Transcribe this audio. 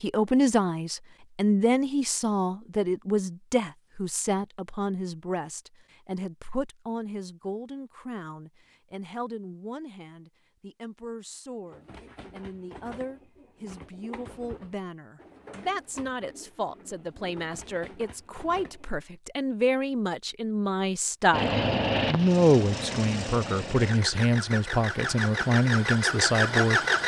He opened his eyes, and then he saw that it was Death who sat upon his breast, and had put on his golden crown, and held in one hand the emperor's sword, and in the other his beautiful banner. "That's not its fault," said the Playmaster. "It's quite perfect and very much in my style." "No," exclaimed Perker, putting his hands in his pockets and reclining against the sideboard.